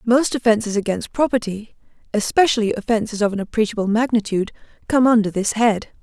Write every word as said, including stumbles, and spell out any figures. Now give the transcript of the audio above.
Most offences against property, especially offences of an appreciable magnitude, come under this head.